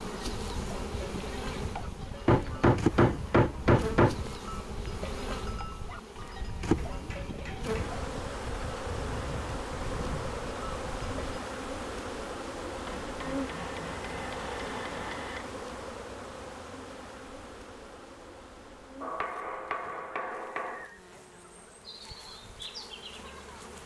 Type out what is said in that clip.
(no speech)